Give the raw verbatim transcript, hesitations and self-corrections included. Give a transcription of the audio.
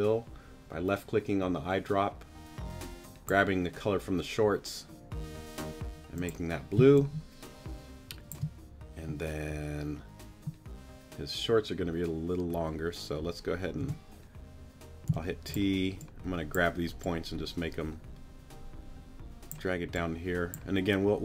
by left clicking on the eyedrop, grabbing the color from the shorts and making that blue. And then his shorts are going to be a little longer, so let's go ahead and I'll hit T. I'm going to grab these points and just make them, drag it down here. And again, we'll